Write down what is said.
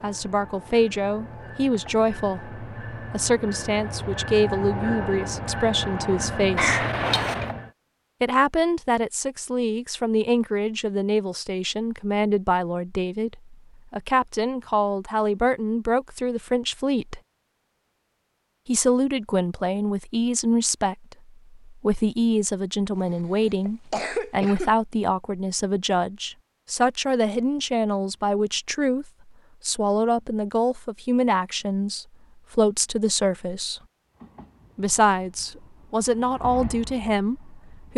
As to Barkilphedro, he was joyful, a circumstance which gave a lugubrious expression to his face. It happened that at 6 leagues from the anchorage of the naval station commanded by Lord David, a captain called Haliburton broke through the French fleet. He saluted Gwynplaine with ease and respect, with the ease of a gentleman in waiting, and without the awkwardness of a judge. Such are the hidden channels by which truth, swallowed up in the gulf of human actions, floats to the surface. Besides, was it not all due to him,